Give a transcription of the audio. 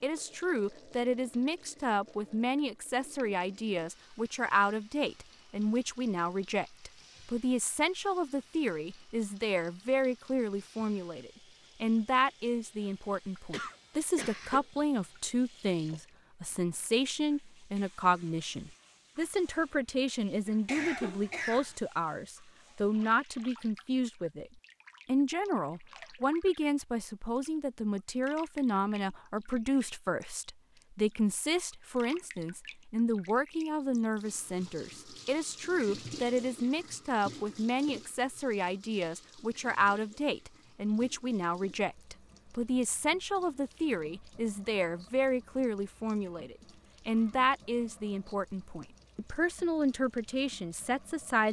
It is true that it is mixed up with many accessory ideas which are out of date and which we now reject. But the essential of the theory is there very clearly formulated, and that is the important point. This is the coupling of two things, a sensation and a cognition. This interpretation is indubitably close to ours, though not to be confused with it. In general, one begins by supposing that the material phenomena are produced first. They consist, for instance, in the working of the nervous centers. It is true that it is mixed up with many accessory ideas which are out of date and which we now reject. But the essential of the theory is there very clearly formulated, and that is the important point. The personal interpretation sets aside